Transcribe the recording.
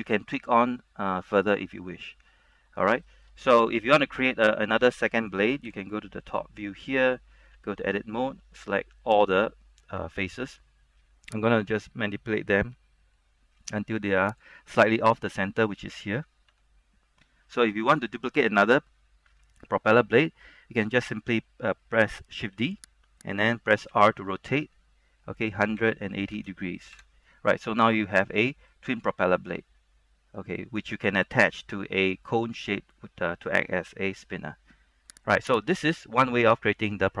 you can tweak on further if you wish. Alright, so if you want to create another second blade, you can go to the top view here, go to edit mode, select all the faces. I'm going to just manipulate them until they are slightly off the center, which is here. So if you want to duplicate another propeller blade, you can just simply press Shift D and then press R to rotate, okay, 180 degrees. Right, so now you have a twin propeller blade, okay, which you can attach to a cone shape to act as a spinner. Right, so this is one way of creating the